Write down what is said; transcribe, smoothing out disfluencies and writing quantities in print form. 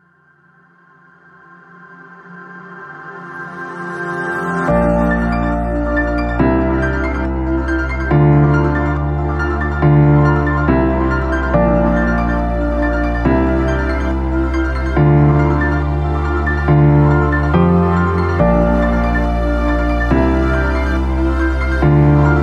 (no speech)